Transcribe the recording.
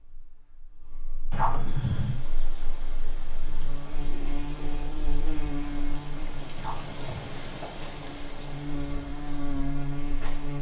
(no speech)